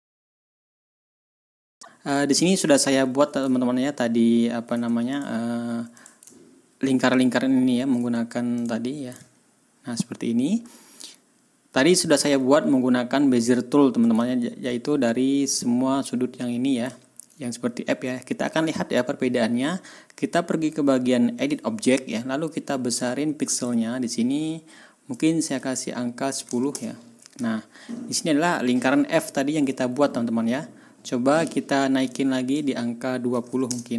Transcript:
Di sini sudah saya buat teman-teman ya tadi lingkaran-lingkaran ini ya menggunakan tadi ya. Nah, seperti ini. Tadi sudah saya buat menggunakan Bezier tool teman-teman ya, yaitu dari semua sudut yang ini ya, yang seperti F ya. Kita akan lihat ya perbedaannya. Kita pergi ke bagian edit object ya, lalu kita besarin pixelnya. Di sini mungkin saya kasih angka 10 ya. Nah, di sini adalah lingkaran F tadi yang kita buat teman-teman ya. Coba kita naikin lagi di angka 20 mungkin.